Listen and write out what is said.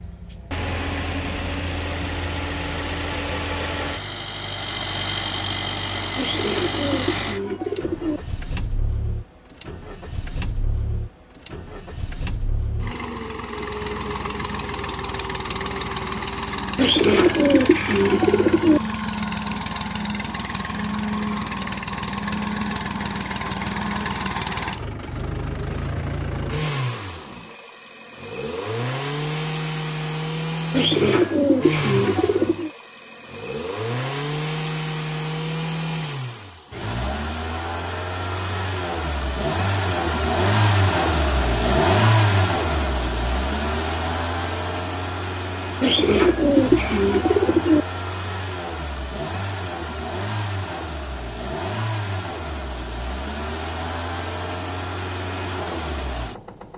(no speech)